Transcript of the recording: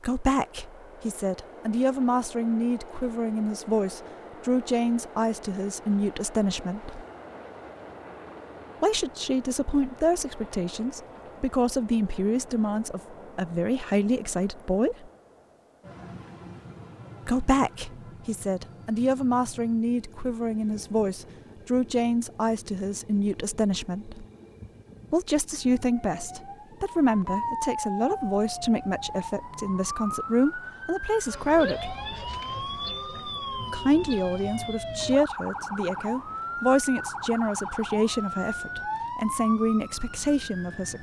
"Go back," he said, and the overmastering need quivering in his voice drew Jane's eyes to his in mute astonishment. Why should she disappoint their expectations because of the imperious demands of a very highly excited boy? "Go back," he said, and the overmastering need quivering in his voice drew Jane's eyes to his in mute astonishment. "Well, just as you think best. But remember, it takes a lot of voice to make much effect in this concert room, and the place is crowded." A kindly audience would have cheered her to the echo, voicing its generous appreciation of her effort and sanguine expectation of her success.